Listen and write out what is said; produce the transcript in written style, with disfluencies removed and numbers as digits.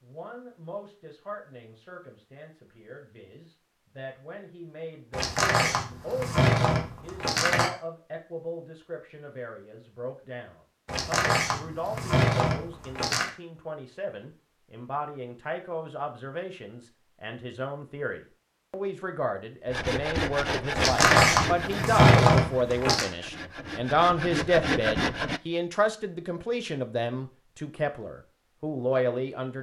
one most disheartening circumstance appeared, viz., that when he made his law of equable description of areas broke down. Rudolphi arose in 1627, embodying Tycho's observations and his own theory. Always regarded as the main work of his life, but he died before they were finished, and on his deathbed he entrusted the completion of them to Kepler, who loyally undertook